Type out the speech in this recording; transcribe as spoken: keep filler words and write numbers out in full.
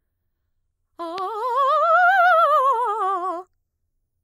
(no speech)